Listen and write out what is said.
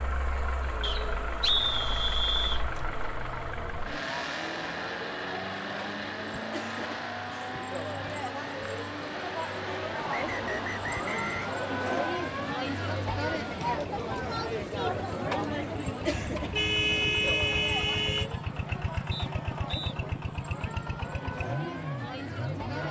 (no speech)